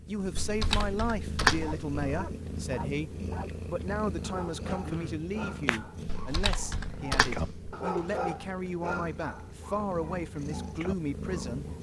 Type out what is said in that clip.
You have saved my life, dear little Maya, said he. But now the time has come for me to leave you. Unless, he added, you will let me carry you on my back, far away from this gloomy prison.